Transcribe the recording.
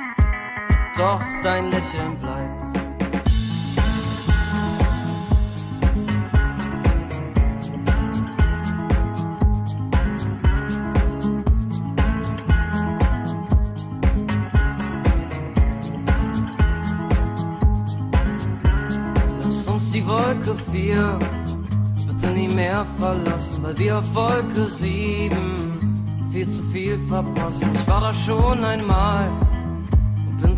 doch dein Lächeln bleibt. Lass uns die Wolke 4 bitte nie mehr verlassen, weil wir auf Wolke 7 viel zu viel verpassen. Ich war da schon einmal.